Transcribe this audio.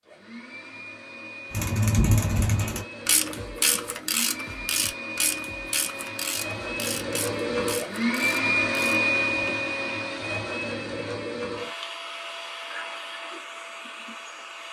(no speech)